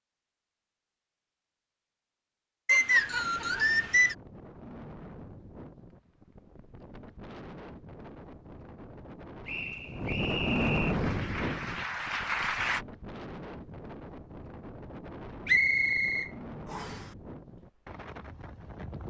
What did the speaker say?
(no speech)